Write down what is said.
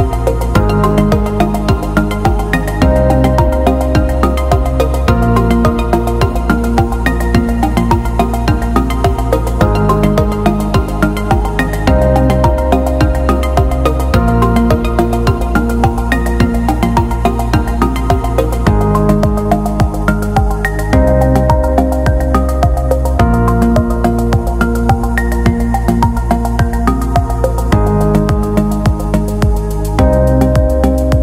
(no speech)